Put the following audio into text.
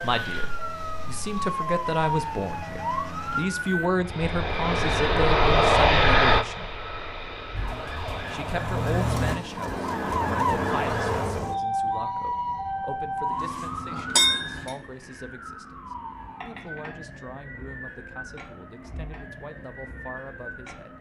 My dear, you seem to forget that I was born here. These few words made her pause as if they had been a sudden revelation. She kept her old Spanish house, one of the highest festivals in Sulaco, open for the dispensation of the small graces of existence. The largest drawing room of the Casa Gould extended its white level far above his head.